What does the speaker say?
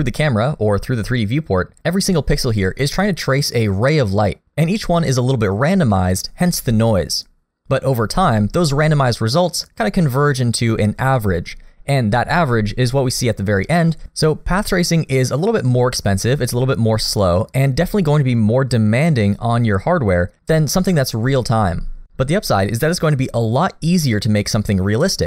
the camera or through the 3D viewport, every single pixel here is trying to trace a ray of light, and each one is a little bit randomized, hence the noise. But over time, those randomized results kind of converge into an average, and that average is what we see at the very end. So path tracing is a little bit more expensive, it's a little bit more slow, and definitely going to be more demanding on your hardware than something that's real time. But the upside is that it's going to be a lot easier to make something realistic.